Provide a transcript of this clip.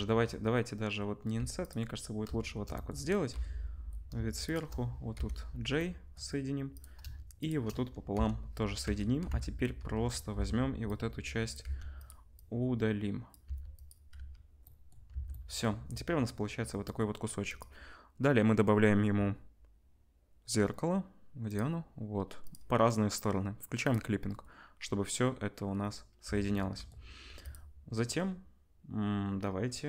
Давайте даже вот не inset, мне кажется, будет лучше вот так вот сделать. Вид сверху, вот тут J соединим. И вот тут пополам тоже соединим. А теперь просто возьмем и вот эту часть удалим. Все, теперь у нас получается вот такой вот кусочек. Далее мы добавляем ему зеркало. Где оно? Вот, по разные стороны. Включаем клиппинг, чтобы все это у нас соединялось. Затем давайте